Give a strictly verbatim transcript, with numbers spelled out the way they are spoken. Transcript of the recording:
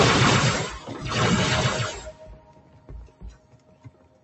(no speech)